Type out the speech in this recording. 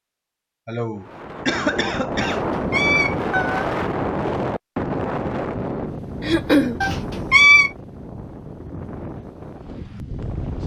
Hello.